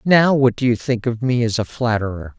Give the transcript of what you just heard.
Now what do you think of me as a flatterer?